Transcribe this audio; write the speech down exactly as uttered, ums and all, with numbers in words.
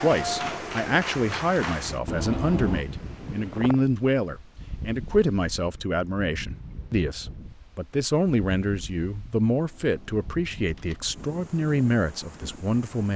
Twice, I actually hired myself as an undermate in a Greenland whaler and acquitted myself to admiration. Tedious, but this only renders you the more fit to appreciate the extraordinary merits of this wonderful man.